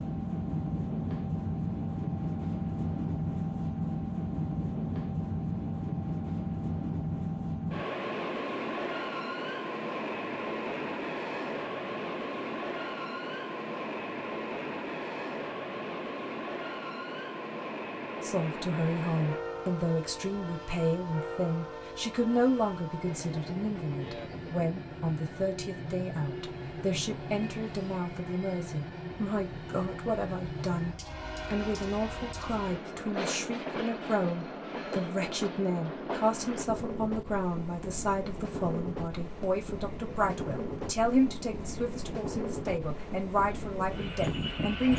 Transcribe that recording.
Resolved to hurry home, and though extremely pale and thin, she could no longer be considered an invalid, when, on the 30th day out, their ship entered the mouth of the Mersey. My God, what have I done? And with an awful cry between a shriek and a groan, the wretched man cast himself upon the ground by the side of the fallen body. Boy for Dr. Brightwell, tell him to take the swiftest horse in the stable, and ride for life and death, and bring